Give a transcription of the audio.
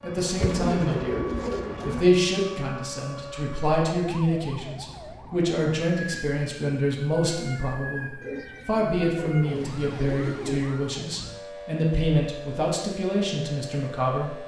At the same time, my dear, if they should condescend to reply to your communications, which our joint experience renders most improbable, far be it from me to be a barrier to your wishes, and the payment without stipulation to Mr. Micawber